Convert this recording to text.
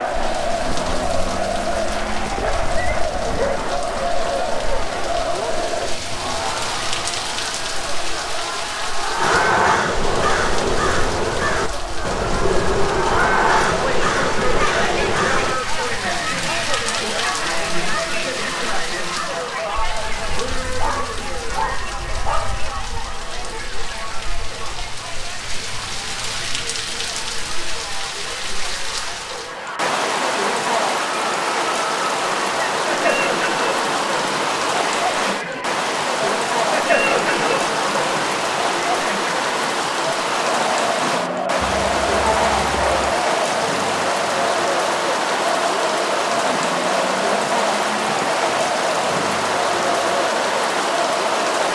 (no speech)